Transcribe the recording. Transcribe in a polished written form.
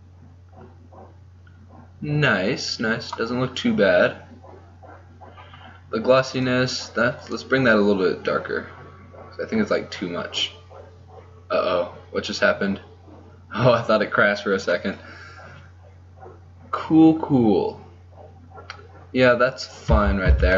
Nice, nice. Doesn't look too bad. The glossiness, let's bring that a little bit darker. I think it's like too much. Uh-oh, what just happened? Oh, I thought it crashed for a second. Cool, cool. Yeah, that's fine right there.